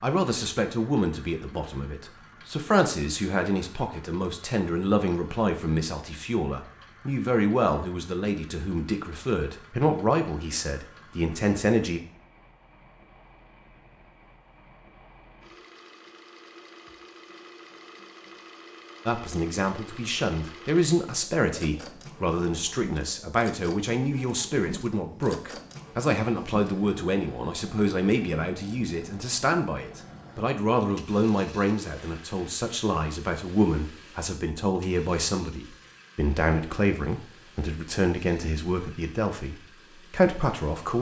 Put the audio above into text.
I rather suspect a woman to be at the bottom of it. Sir Francis, who had in his pocket a most tender and loving reply from Miss Altifiorla, knew very well who was the lady to whom Dick referred. Cannot rival, he said, the intense energy That was an example to be shunned. There is an asperity, rather than strictness, about her which I knew your spirits would not brook. As I haven't applied the word to anyone, I suppose I may be allowed to use it and to stand by it. But I'd rather have blown my brains out than have told such lies about a woman as have been told here by somebody. Been down at Clavering, and had returned again to his work at the Adelphi. Count Pateroff called